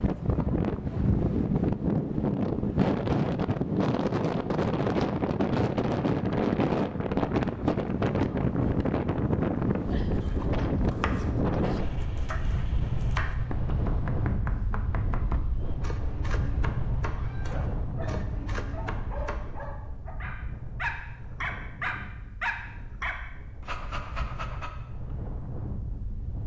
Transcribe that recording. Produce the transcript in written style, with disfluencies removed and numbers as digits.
(no speech)